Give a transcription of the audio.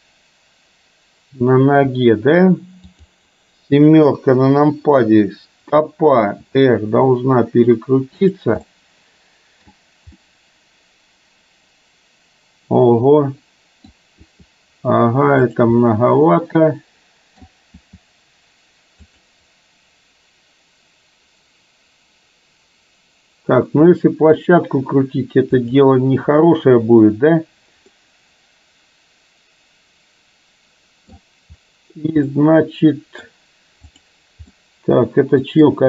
на ноге, да? Семерка на нампаде, стопа R должна перекрутиться. Ого. Ага, это многовато. Так, ну если площадку крутить, это дело нехорошее будет, да? И значит, так, это чье